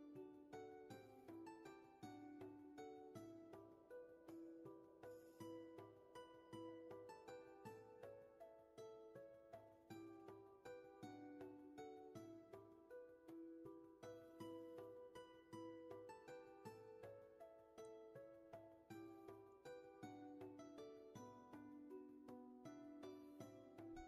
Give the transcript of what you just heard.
(no speech)